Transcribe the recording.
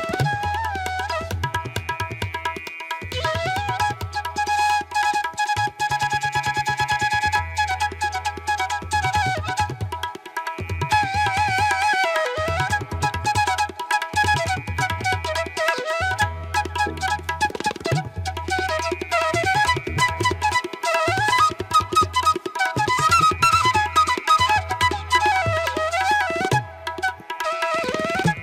(no speech)